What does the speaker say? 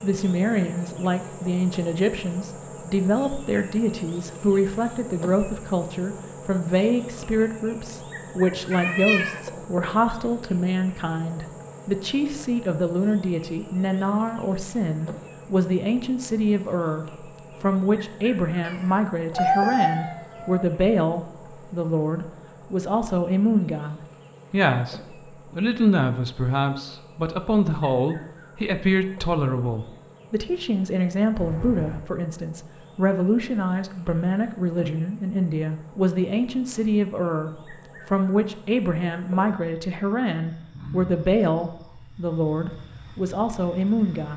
The Sumerians, like the ancient Egyptians, developed their deities who reflected the growth of culture from vague spirit groups which, like ghosts, were hostile to mankind. The chief seat of the lunar deity, Nannar or Sin, was the ancient city of Ur, from which Abraham migrated to Haran, where the Baal, the Lord, was also a moon god. Yes, a little nervous perhaps, but upon the whole he appeared tolerable. The teachings and example of Buddha, for instance, revolutionized Brahmanic religion in India, was the ancient city of Ur, from which Abraham migrated to Haran, where the Baal, the Lord, was also a moon god.